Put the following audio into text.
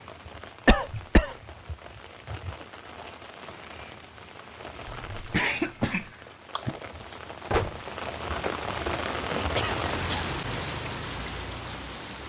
(no speech)